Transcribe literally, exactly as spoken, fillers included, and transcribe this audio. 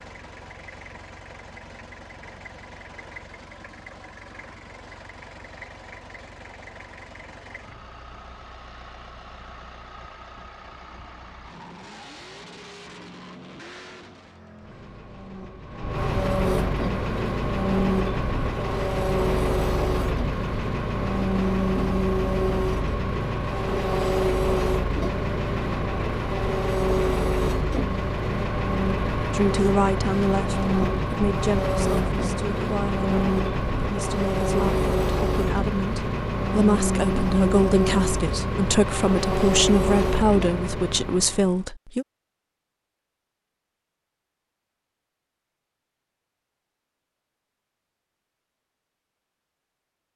To the right and the left, it made gentle surface to acquire. Mister Miller's lamp had been adamant. The mask opened her golden casket and took from it a portion of red powder with which it was filled.